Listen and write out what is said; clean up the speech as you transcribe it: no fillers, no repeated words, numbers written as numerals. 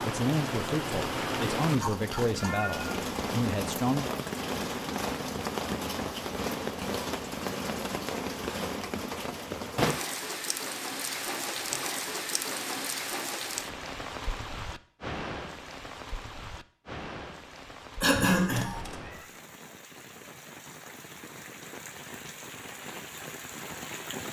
Its lands were fruitful, its armies were victorious in battle, and it had strong...